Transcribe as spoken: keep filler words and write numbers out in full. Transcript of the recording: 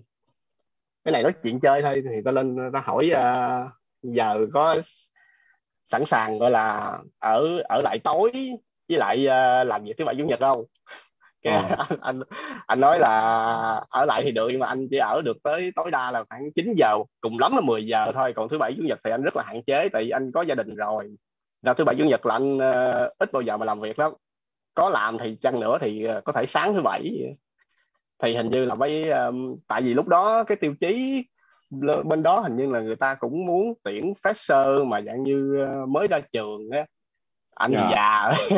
Cái này nói chuyện chơi thôi, thì ta lên ta hỏi uh, giờ có sẵn sàng gọi là ở ở lại tối với lại uh, làm việc thứ bảy chủ nhật không? Cái à. anh, anh anh nói là ở lại thì được, nhưng mà anh chỉ ở được tới tối đa là khoảng chín giờ, cùng lắm là mười giờ thôi. Còn thứ bảy chủ nhật thì anh rất là hạn chế, tại vì anh có gia đình rồi. Là thứ bảy chủ nhật là anh uh, ít bao giờ mà làm việc lắm. Có làm thì chăng nữa thì uh, có thể sáng thứ bảy. Thì hình như là mấy um, tại vì lúc đó cái tiêu chí bên đó hình như là người ta cũng muốn tuyển fresher mà dạng như uh, mới ra trường á. Anh yeah. già